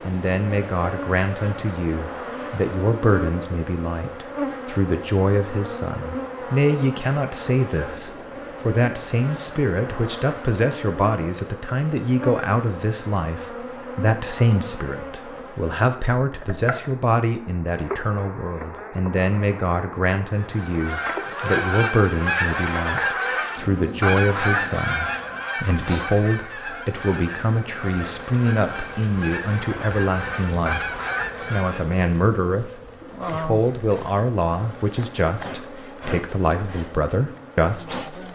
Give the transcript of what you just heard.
And then may God grant unto you that your burdens may be light, through the joy of his Son. Nay, ye cannot say this, for that same Spirit which doth possess your bodies at the time that ye go out of this life, that same Spirit will have power to possess your body in that eternal world. And then may God grant unto you that your burdens may be light, through the joy of his Son. And behold, it will become a tree springing up in you unto everlasting life. Now if a man murdereth, behold, will our law, which is just, take the life of his brother? Just.